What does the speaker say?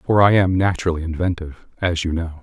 for I am naturally inventive, as you know.